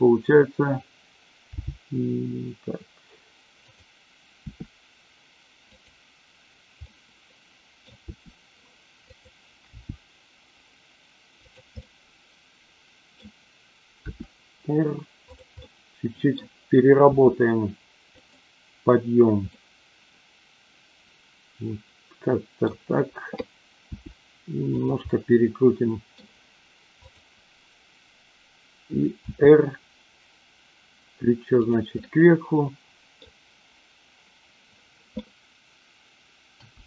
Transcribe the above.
получается так. Чуть-чуть переработаем подъем. Вот как-то так. И немножко перекрутим. И R. Плечо, значит, кверху.